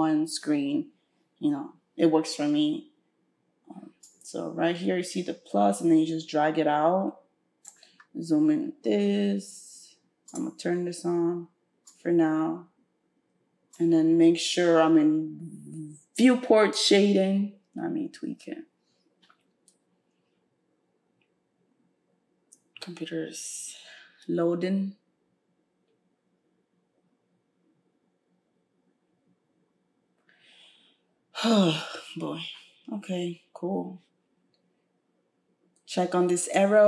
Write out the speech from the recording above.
on screen, it works for me. So right here, you see the plus, and then you just drag it out. Zoom in this. I'm going to turn this on for now. And then make sure I'm in viewport shading. Tweak it. Computer's loading. Oh boy. Okay, cool. Check on this arrow.